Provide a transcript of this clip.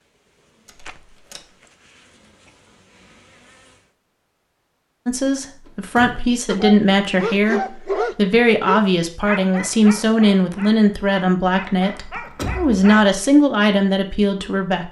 The front piece that didn't match her hair, the very obvious parting that seemed sewn in with linen thread on black net. There was not a single item that appealed to Rebecca.